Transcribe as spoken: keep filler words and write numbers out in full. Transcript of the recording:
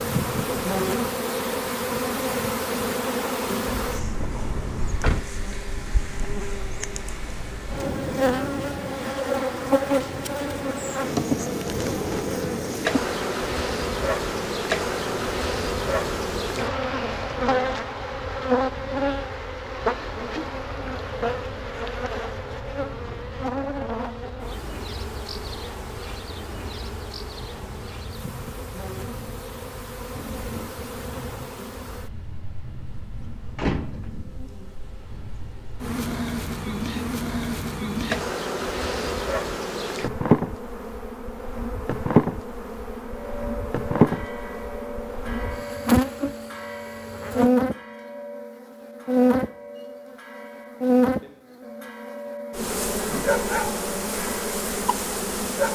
(no speech)